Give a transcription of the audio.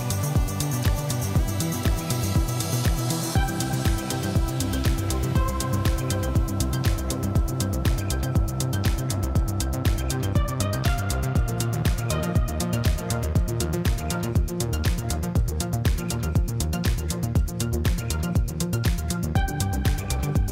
(no speech)